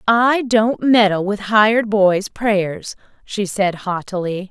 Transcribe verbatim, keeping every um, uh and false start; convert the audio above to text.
"I don't meddle with hired boys' prayers," she said haughtily.